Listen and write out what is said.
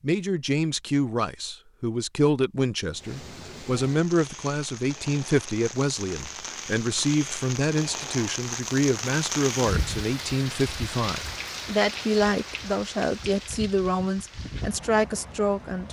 Major James Q. Rice, who was killed at Winchester, was a member of the class of 1850 at Wesleyan and received from that institution the degree of Master of Arts in 1855. That he like, thou shalt yet see the Romans, and strike a stroke, and